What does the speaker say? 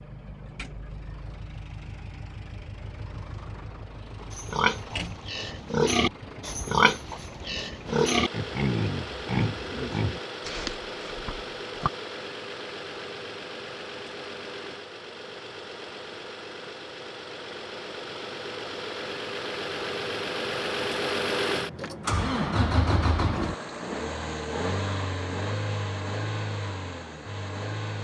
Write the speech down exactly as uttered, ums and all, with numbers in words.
(no speech)